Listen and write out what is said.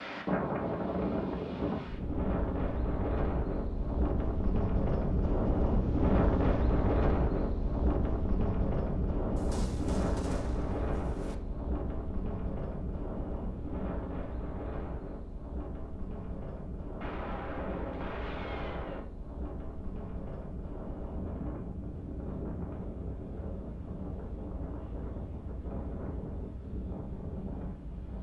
(no speech)